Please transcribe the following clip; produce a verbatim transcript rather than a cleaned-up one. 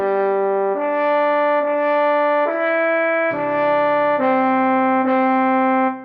(no speech)